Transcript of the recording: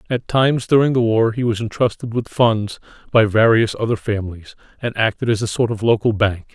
At times during the war, he was entrusted with funds by various other families and acted as a sort of local bank.